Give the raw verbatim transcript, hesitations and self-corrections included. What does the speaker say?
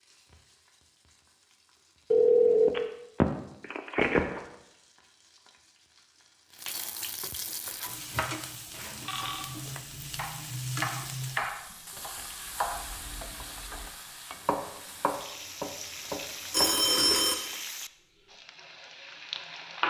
(no speech)